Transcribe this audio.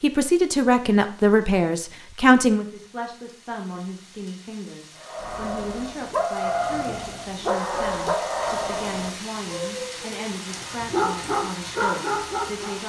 He proceeded to reckon up the repairs, counting with his fleshless thumb on his skinny fingers, when he was interrupted by a curious succession of sounds which began with whining and ended with scratching at cottage door.